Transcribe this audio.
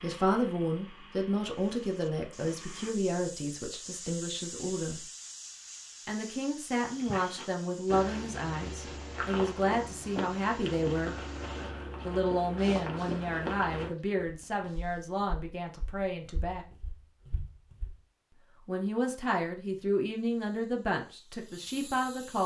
His father Vaughan did not altogether lack those peculiarities which distinguished his order. And the king sat and watched them with love in his eyes, and was glad to see how happy they were. The little old man, 1 yard high, with a beard 7 yards long, began to pray and to back. When he was tired, he threw evening under the bench, took the sheep out of the cow